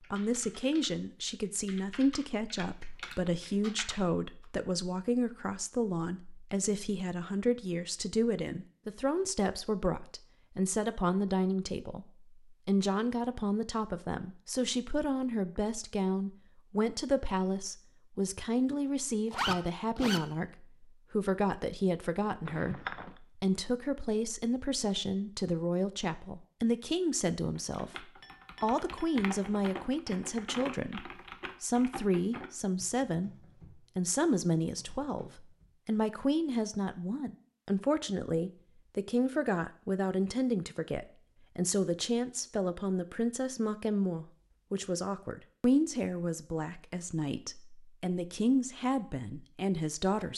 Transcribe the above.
On this occasion, she could see nothing to catch up but a huge toad that was walking across the lawn as if he had 100 years to do it in. The throne steps were brought and set upon the dining table, and John got upon the top of them. So she put on her best gown, went to the palace, was kindly received by the happy monarch, who forgot that he had forgotten her, and took her place in the procession to the royal chapel. And the king said to himself, "All the queens of my acquaintance have children, some 3, some 7, and some as many as 12, and my queen has not one." Unfortunately, the king forgot without intending to forget, and so the chance fell upon the Princess Makemnoit, which was awkward. The queen's hair was black as night, and the king's had been, and his daughter's